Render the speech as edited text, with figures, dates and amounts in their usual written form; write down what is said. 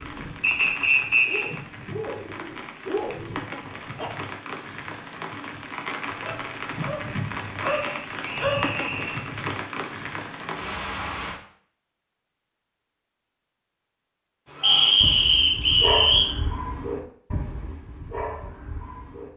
(no speech)